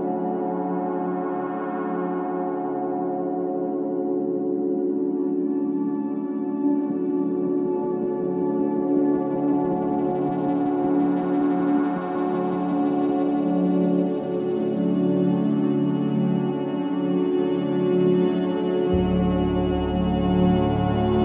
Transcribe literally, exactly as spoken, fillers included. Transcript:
(no speech)